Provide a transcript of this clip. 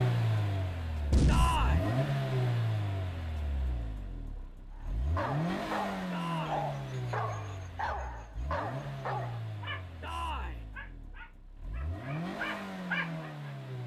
(no speech)